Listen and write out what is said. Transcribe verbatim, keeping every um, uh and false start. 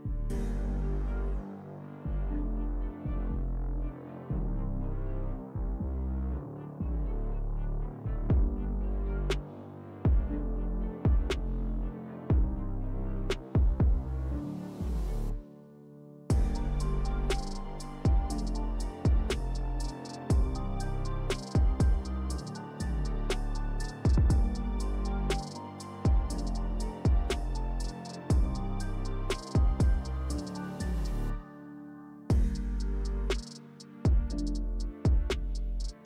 (no speech)